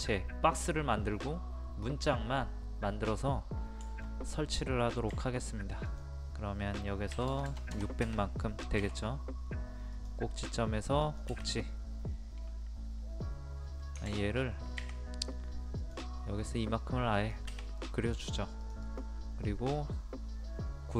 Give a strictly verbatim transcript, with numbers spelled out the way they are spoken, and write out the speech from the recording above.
제 박스를 만들고 문짝만 만들어서 설치를 하도록 하겠습니다. 그러면 여기서 육백만큼 되겠죠. 꼭지점에서 꼭지, 얘를 여기서 이만큼을 아예 그려주죠. 그리고